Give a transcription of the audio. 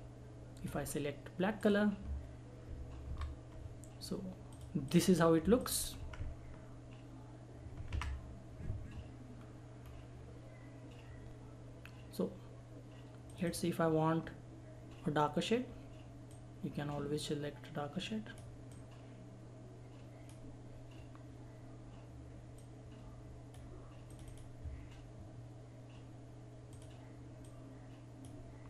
If I select black color, so this is how it looks. So let's see if I want a darker shade. You can always select a darker shade.